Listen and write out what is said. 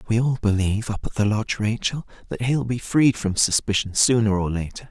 We all believe up at the lodge, Rachel, that he'll be freed from suspicion sooner or later.